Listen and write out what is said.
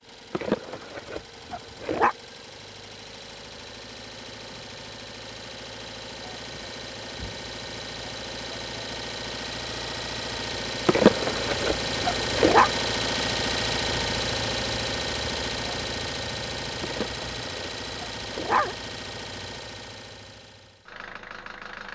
(no speech)